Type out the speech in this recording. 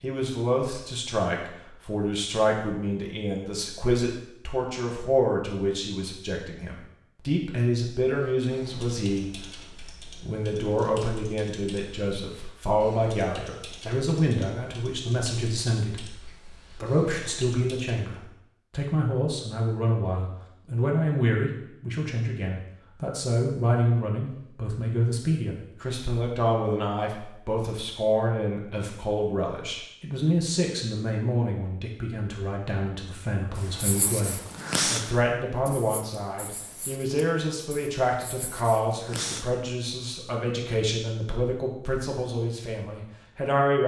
He was loath to strike, for to strike would mean to end the exquisite torture of horror to which he was subjecting him. Deep in his bitter musings was he, when the door opened again to admit Joseph, followed by Gallagher. There is a window out of which the messenger descended. The rope should still be in the chamber. Take my horse, and I will run a while, and when I am weary, we shall change again. That so, riding and running, both may go the speedier. Crispin looked on with an eye both of scorn and of cold relish. It was near 6 in the May morning when Dick began to ride down into the fen upon his homeward way. And threatened upon the one side, he was irresistibly attracted to the cause which the prejudices of education and the political principles of his family had already